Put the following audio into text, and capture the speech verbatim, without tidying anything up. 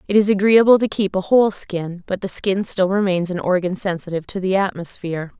It is agreeable to keep a whole skin, but the skin still remains an organ sensitive to the atmosphere.